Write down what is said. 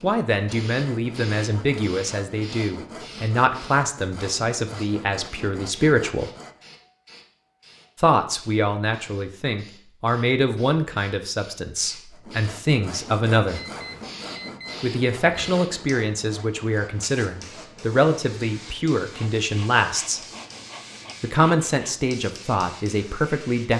Why then do men leave them as ambiguous as they do, and not class them decisively as purely spiritual? Thoughts, we all naturally think, are made of one kind of substance, and things of another. With the affectional experiences which we are considering, the relatively pure condition lasts. The common sense stage of thought is a perfectly definite